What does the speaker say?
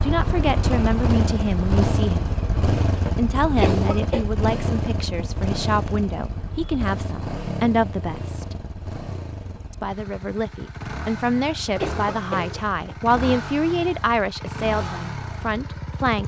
Do not forget to remember me to him when you see him, and tell him that if he would like some pictures for his shop window he can have some, and of the best. By the river Liffey, and from their ships by the high tide, while the infuriated Irish assailed them, front, flank,